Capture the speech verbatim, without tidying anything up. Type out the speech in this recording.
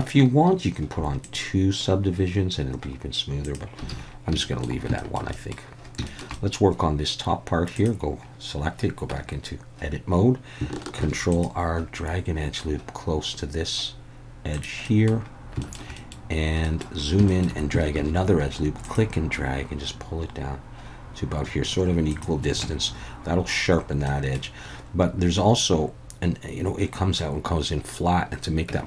If you want, you can put on two subdivisions and it'll be even smoother, but I'm just going to leave it at one, I think. Let's work on this top part here. Go select it, go back into edit mode, Control R, drag an edge loop close to this edge here, and zoom in and drag another edge loop, click and drag, and just pull it down to about here, sort of an equal distance. That'll sharpen that edge. But there's also, and you know, it comes out and comes in flat, and to make that